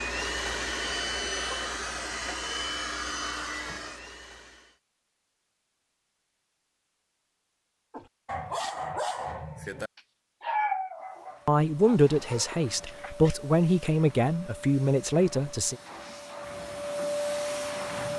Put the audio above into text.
I wondered at his haste, but when he came again a few minutes later to see